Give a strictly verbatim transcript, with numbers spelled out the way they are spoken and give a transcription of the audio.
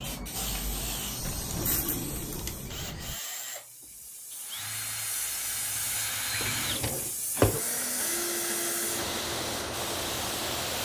(no speech)